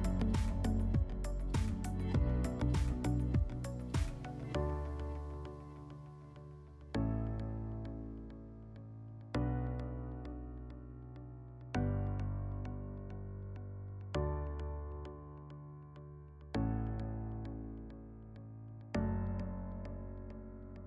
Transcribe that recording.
(no speech)